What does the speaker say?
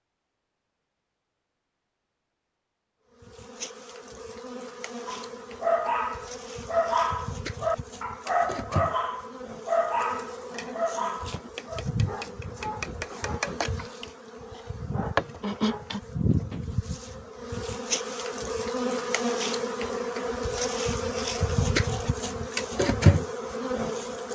(no speech)